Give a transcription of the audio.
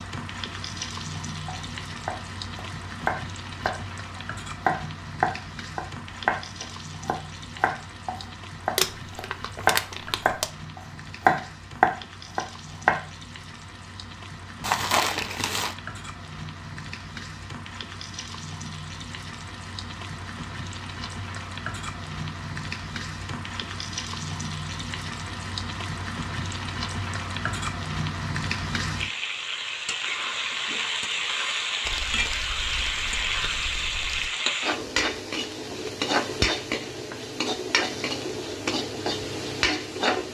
(no speech)